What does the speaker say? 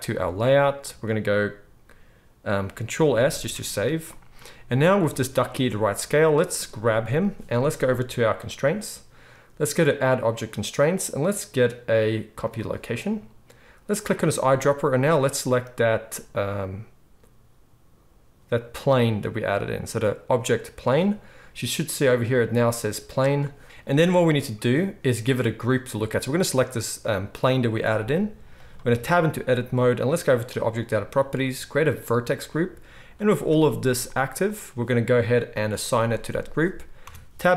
to our layout. We're going to go Control S just to save. And now with this duck key to right scale, let's grab him and let's go over to our constraints. Let's go to add object constraints and let's get a copy location. Let's click on this eyedropper and now let's select that that plane that we added in. So the object plane, you should see over here, it now says plane. And then what we need to do is give it a group to look at. So we're going to select this plane that we added in. We're going to tab into edit mode and let's go over to the object data properties, create a vertex group. And with all of this active, we're going to go ahead and assign it to that group.